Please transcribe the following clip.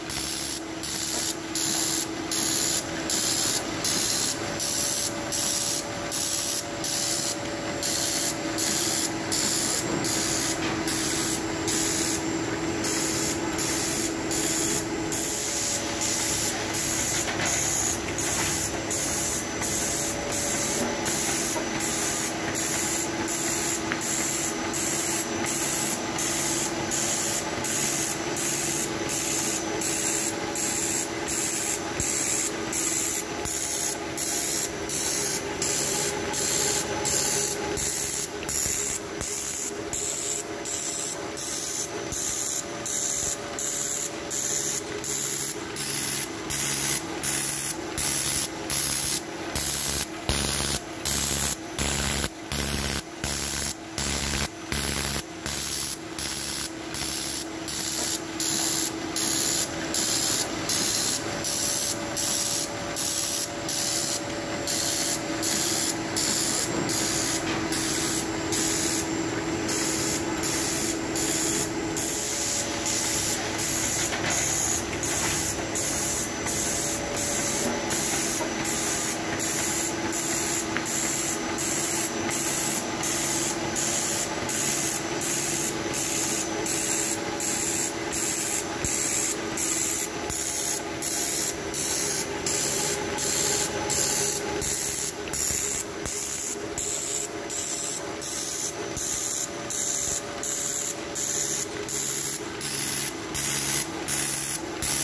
(no speech)